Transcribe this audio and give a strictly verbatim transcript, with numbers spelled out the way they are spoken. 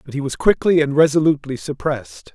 but he was quickly and resolutely suppressed.